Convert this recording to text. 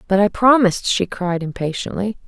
"But I promised," she cried impatiently.